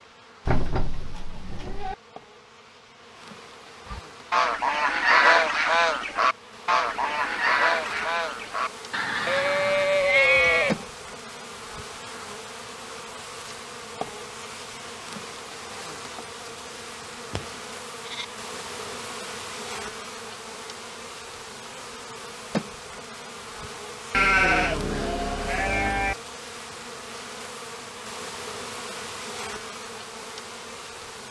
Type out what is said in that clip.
(no speech)